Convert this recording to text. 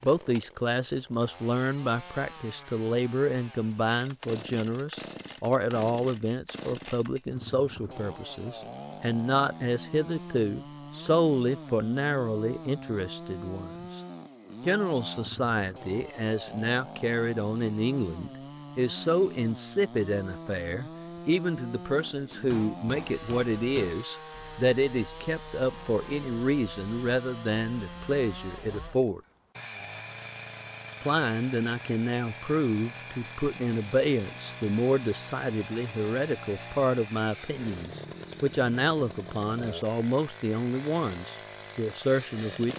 Both these classes must learn by practice to labor and combine for generous, or at all events for public and social purposes, and not, as hitherto, solely for narrowly interested ones. General society, as now carried on in England, is so insipid an affair, even to the persons who make it what it is, that it is kept up for any reason rather than the pleasure it affords. Inclined, and I can now prove, to put in abeyance the more decidedly heretical part of my opinions, which I now look upon as almost the only ones, the assertion of which